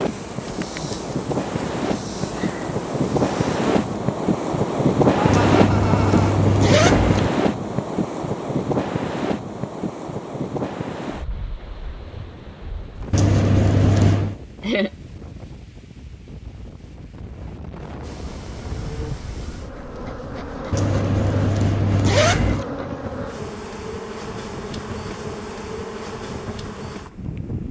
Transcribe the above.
(no speech)